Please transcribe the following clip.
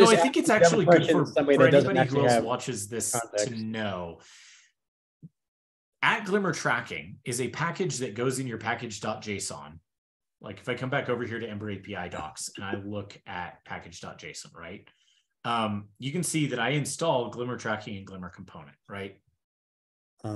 No, I think it's actually good for anybody who else watches this to know. @Glimmer Tracking is a package that goes in your package.json. Like if I come back over here to Ember API docs and I look at package.json, right? You can see that I installed Glimmer Tracking and Glimmer Component, right?